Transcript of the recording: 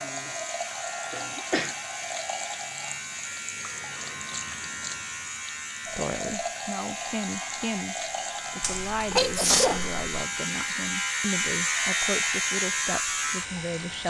Toilet. No, him. It's a lie that is where I love them, not him. Imagery. Approach this little step, looking very disheveled.